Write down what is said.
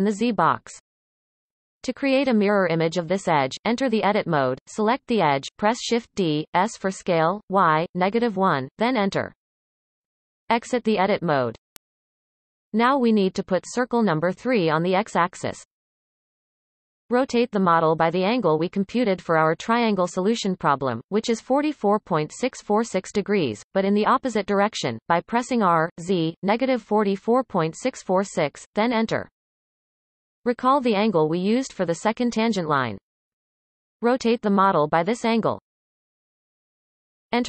the Z box. To create a mirror image of this edge, enter the Edit mode, select the edge, press Shift-D, S for scale, Y, -1, then enter. Exit the Edit mode. Now we need to put circle number 3 on the X-axis. Rotate the model by the angle we computed for our triangle solution problem, which is 44.646 degrees, but in the opposite direction, by pressing R, Z, -44.646, then enter. Recall the angle we used for the second tangent line. Rotate the model by this angle. Enter